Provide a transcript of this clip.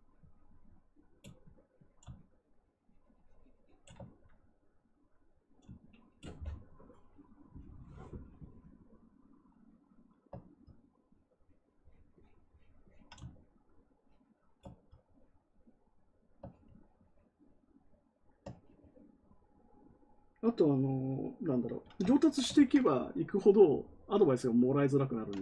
あと、なんだろう、上達していけばいくほどアドバイスがもらいづらくなるん